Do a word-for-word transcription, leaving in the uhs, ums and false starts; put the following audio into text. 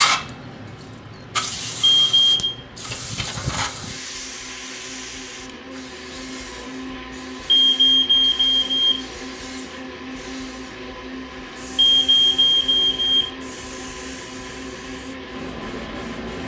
(no speech)